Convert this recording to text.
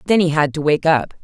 Then he had to wake up.